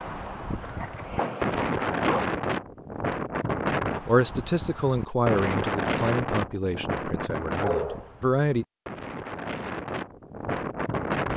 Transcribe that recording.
or a statistical inquiry into the declining population of Prince Edward Island. Variety.